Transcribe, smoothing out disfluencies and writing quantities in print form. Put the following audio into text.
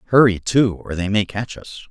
Hurry, too, or they may catch us.